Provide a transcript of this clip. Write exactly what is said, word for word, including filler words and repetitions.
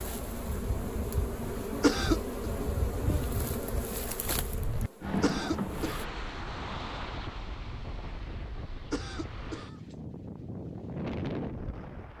(no speech)